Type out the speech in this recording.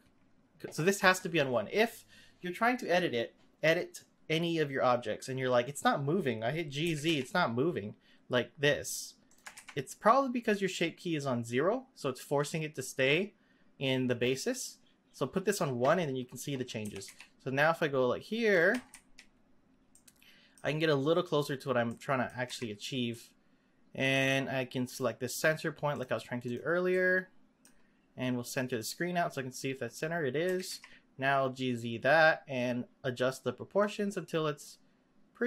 So this has to be on 1. If you're trying to edit any of your objects, and you're like, it's not moving. I hit GZ, it's not moving like this. It's probably because your shape key is on 0, so it's forcing it to stay in the basis. So put this on 1, and then you can see the changes. So now if I go like here, I can get a little closer to what I'm trying to actually achieve. And I can select this center point like I was trying to do earlier. And we'll center the screen out so I can see if that's center. It is. Now I'll GZ that and adjust the proportions until it's